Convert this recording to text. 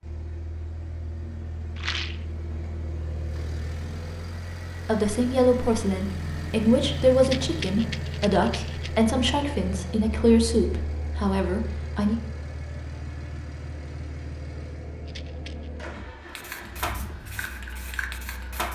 Of the same yellow porcelain, in which there was a chicken, a duck, and some shark fins in a clear soup. However,